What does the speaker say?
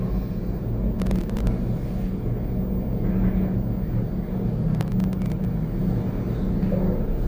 (no speech)